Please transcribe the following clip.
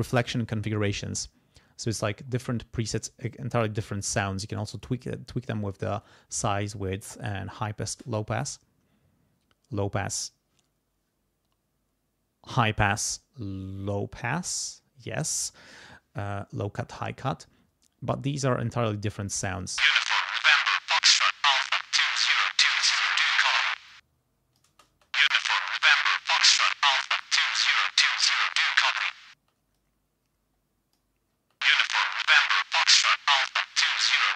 reflection configurations. So it's like different presets, entirely different sounds. You can also tweak them with the size, width, and high pass, low pass, high pass, low pass, yes, low cut, high cut. But these are entirely different sounds.